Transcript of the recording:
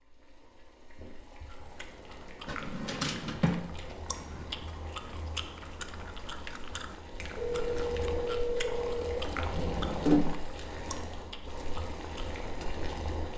(no speech)